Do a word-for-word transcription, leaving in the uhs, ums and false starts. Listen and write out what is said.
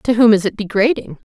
To whom is it degrading?